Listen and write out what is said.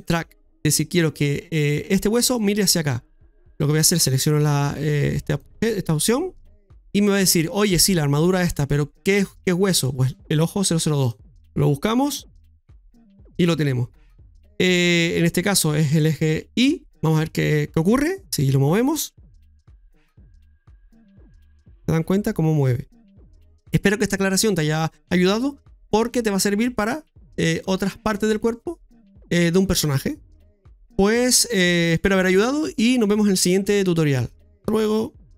track. Es decir, quiero que este hueso mire hacia acá. Lo que voy a hacer, selecciono esta opción y me va a decir, oye, sí, la armadura esta, pero ¿qué hueso? Pues el ojo 002. Lo buscamos y lo tenemos. En este caso es el eje Y. Vamos a ver qué ocurre. Si lo movemos. ¿Se dan cuenta cómo mueve? Espero que esta aclaración te haya ayudado, porque te va a servir para otras partes del cuerpo de un personaje. Pues espero haber ayudado y nos vemos en el siguiente tutorial. Hasta luego.